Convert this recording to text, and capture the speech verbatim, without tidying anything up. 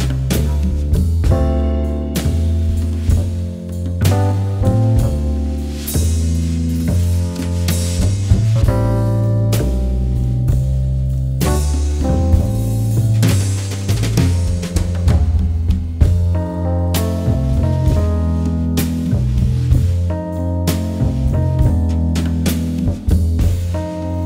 (no speech)